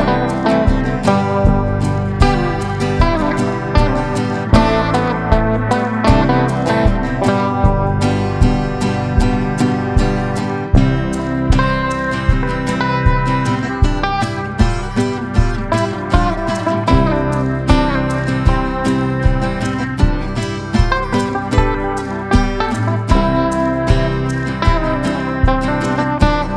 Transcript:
(no speech)